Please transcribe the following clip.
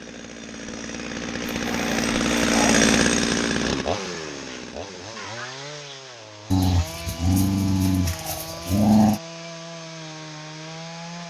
(no speech)